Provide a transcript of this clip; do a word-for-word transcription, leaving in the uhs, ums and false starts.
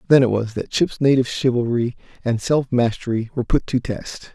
Then it was that Chip's native chivalry and self-mastery were put to test.